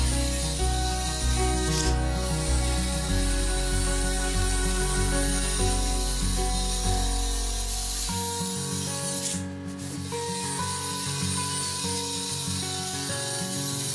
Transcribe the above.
(no speech)